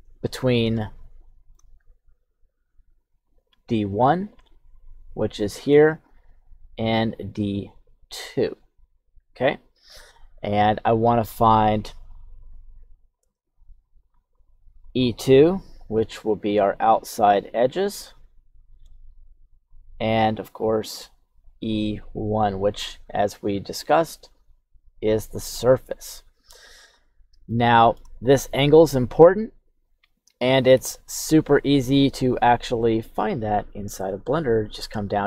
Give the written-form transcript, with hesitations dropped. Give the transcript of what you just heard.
between D1, which is here, and D2. Okay, and I want to find E2, which will be our outside edges, and of course E1, which, as we discussed, is the surface. Now, this angle is important, and it's super easy to actually find that inside of Blender. Just come down